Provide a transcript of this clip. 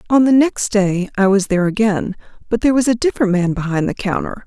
On the next day, I was there again, but there was a different man behind the counter.